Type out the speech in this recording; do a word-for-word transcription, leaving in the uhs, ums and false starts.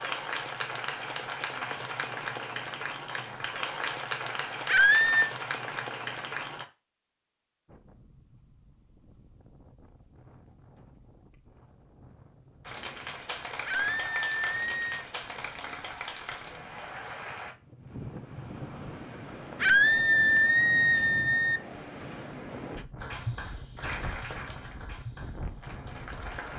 (no speech)